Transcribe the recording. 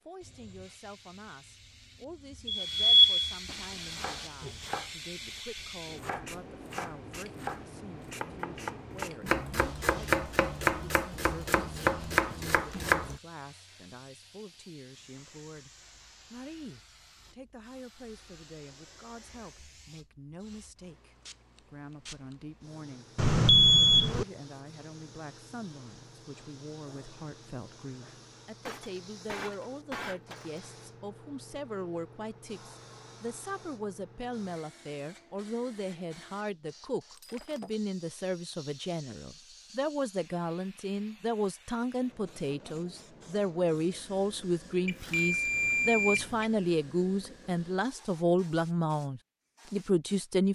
foisting yourself on us. All this he had read for some time in his eyes. He gave the quick call which brought the foul verdant soon to With clasped and eyes full of tears, she implored, Marie, take the higher place for the day, and with God's help, make no mistake. Grandma put on deep mourning. George and I had only black sunbonnets, which we wore with heartfelt grief. At the table there were all the 30 guests, of whom several were quite ticks. The supper was a pell-mell affair, although they had hired the cook, who had been in the service of a general. There was the galantine, there was tongue and potatoes, there were rissoles with green peas, there was finally a goose, and last of all blancmange. They produced any